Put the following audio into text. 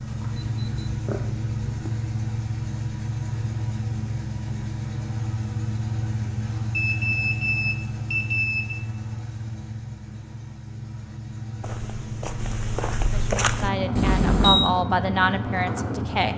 Above all by the non-appearance of decay.